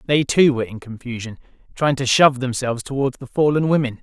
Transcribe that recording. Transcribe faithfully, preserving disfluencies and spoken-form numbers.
They too were in confusion, trying to shove themselves towards the fallen women.